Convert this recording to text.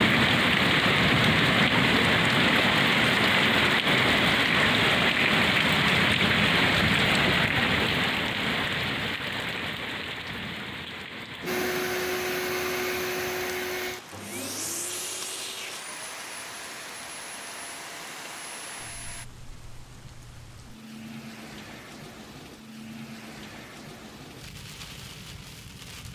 (no speech)